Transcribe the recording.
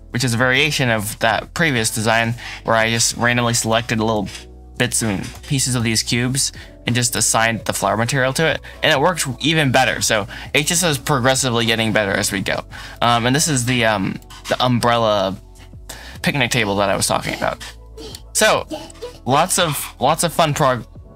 which is a variation of that previous design where I just randomly selected little bits and pieces of these cubes and just assigned the flower material to it, and it worked even better. So it just is progressively getting better as we go. And this is the umbrella picnic table that I was talking about. So lots of fun